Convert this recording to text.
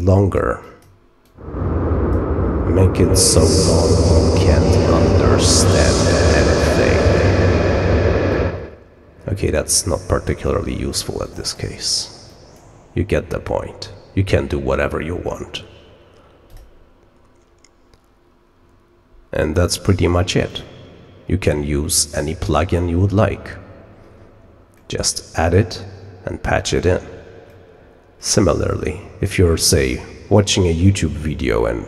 longer. Make it so long you can't understand anything. Okay, that's not particularly useful at this case. You get the point. You can do whatever you want. And that's pretty much it. You can use any plugin you would like. Just add it and patch it in. Similarly, if you're, say, watching a YouTube video and